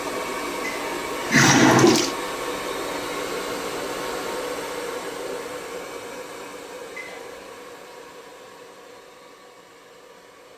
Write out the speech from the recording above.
(no speech)